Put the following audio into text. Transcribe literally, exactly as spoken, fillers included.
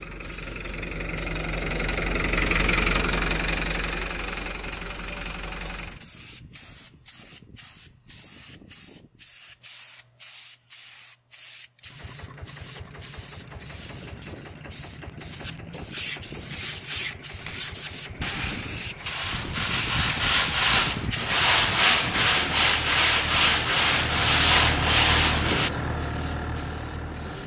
(no speech)